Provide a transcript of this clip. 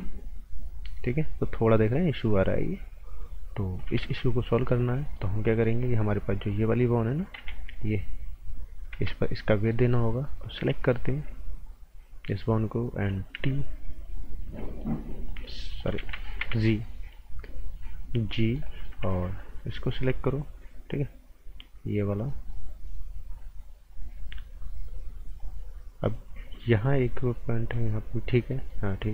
ठीक है। तो थोड़ा देख रहे हैं इशू आ रहा है ये, तो इस इशू को सॉल्व करना है। तो हम क्या करेंगे कि हमारे पास जो ये वाली बोन है ना, ये इस पर इसका वेट देना होगा। तो सेलेक्ट करते हैं इस बोन को एंड जी और इसको सिलेक्ट करो, ठीक है, ये वाला। अब यहाँ एक पॉइंट है, यहाँ पे ठीक है, हाँ ठीक।